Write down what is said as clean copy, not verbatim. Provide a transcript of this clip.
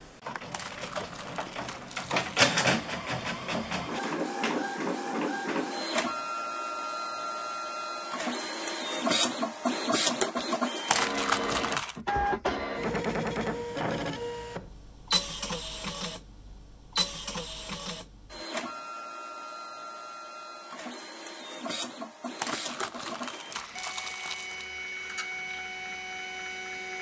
(no speech)